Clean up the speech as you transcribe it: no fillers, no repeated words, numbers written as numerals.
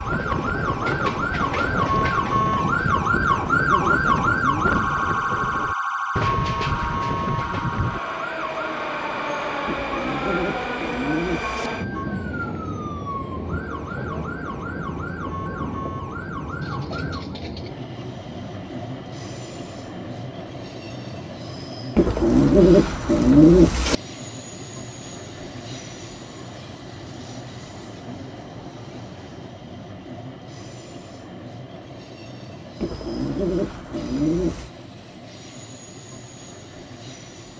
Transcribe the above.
(no speech)